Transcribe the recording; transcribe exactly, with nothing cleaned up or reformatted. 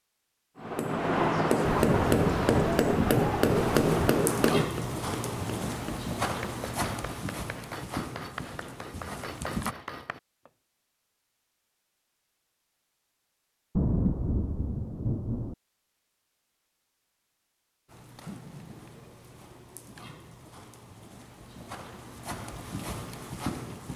(no speech)